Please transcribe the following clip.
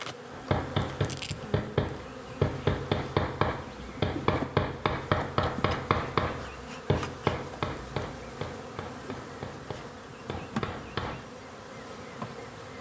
(no speech)